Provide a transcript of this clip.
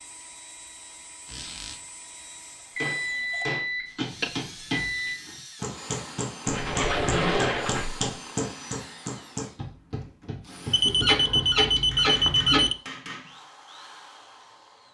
(no speech)